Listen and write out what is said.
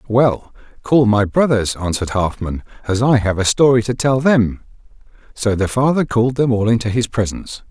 "Well, call my brothers," answered Halfman, "as I have a story to tell them." So the father called them all into his presence.